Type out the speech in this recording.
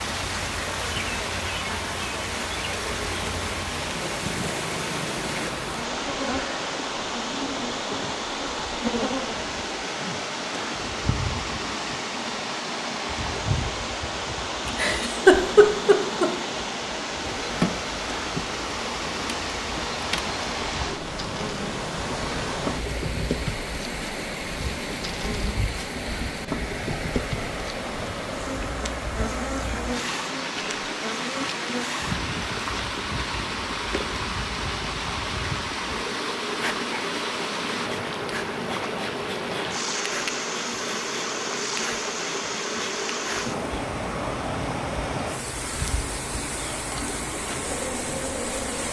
(no speech)